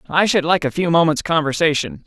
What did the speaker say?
I should like a few moments' conversation.